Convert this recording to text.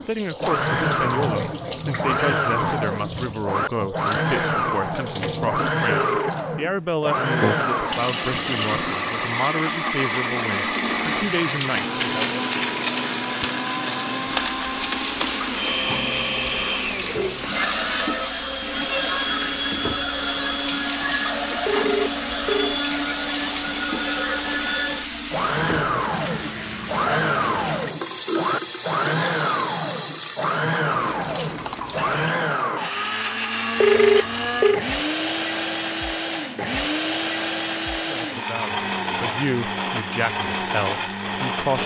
Setting a course to Hispaniola, since they judged that thither must Rivarol go to his ditch before attempting to cross to France, the Arabella moved this cloud briskly northward with a moderately favorable wind for 2 days and nights. You, Jack of hell, you cross